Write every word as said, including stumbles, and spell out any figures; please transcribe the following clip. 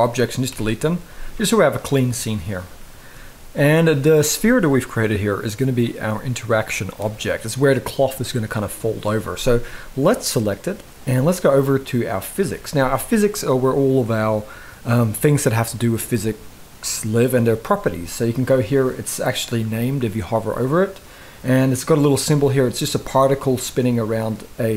objects and just delete them, just so we have a clean scene here. And the sphere that we've created here is going to be our interaction object. It's where the cloth is going to kind of fold over. So let's select it and let's go over to our physics. Now our physics are where all of our um, things that have to do with physics live and their properties. So you can go here, it's actually named if you hover over it. And it's got a little symbol here, it's just a particle spinning around a